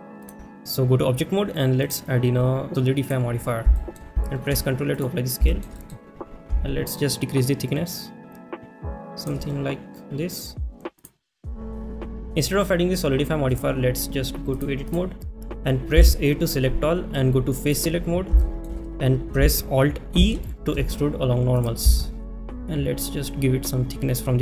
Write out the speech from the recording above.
So go to object mode and let's add in a solidify modifier and press Ctrl A to apply the scale, and let's just decrease the thickness, something like this. Instead of adding the solidify modifier, let's just go to edit mode and press A to select all and go to face select mode and press Alt E to extrude along normals, and let's just give it some thickness from